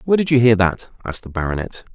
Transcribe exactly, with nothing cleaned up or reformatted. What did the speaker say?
"Where did you hear that?" asked the baronet.